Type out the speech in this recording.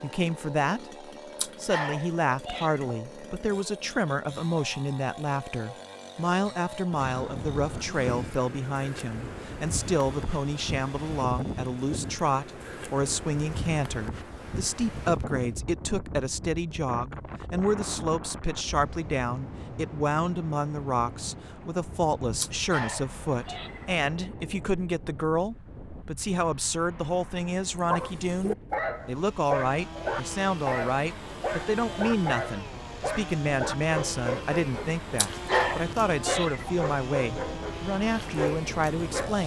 You came for that? Suddenly he laughed heartily, but there was a tremor of emotion in that laughter. Mile after mile of the rough trail fell behind him, and still the pony shambled along at a loose trot or a swinging canter. The steep upgrades it took at a steady jog, and where the slopes pitched sharply down, it wound among the rocks with a faultless sureness of foot. And if you couldn't get the girl, but see how absurd the whole thing is, Ronicky Doon? They look all right, they sound all right, but they don't mean nothing. Speaking man to man, son, I didn't think that, but I thought I'd sort of feel my way, run after you and try to explain.